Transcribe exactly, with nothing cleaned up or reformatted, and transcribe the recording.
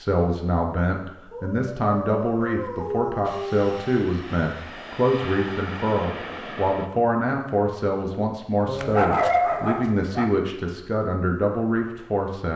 sail was now bent, and this time double reefed. The foretopsail too was bent, close reefed and furled, while the fore and aft foresail was once more stowed, leaving the Sea Witch to scud under double reefed foresail.